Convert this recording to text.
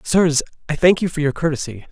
Sirs, I thank you for your courtesy.